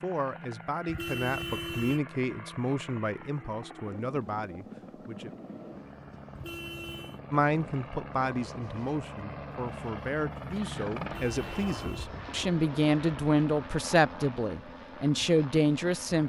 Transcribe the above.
4. His body cannot but communicate its motion by impulse to another body, which mind can put bodies into motion, or forbear to do so as it pleases. Began to dwindle perceptibly, and showed dangerous symptoms.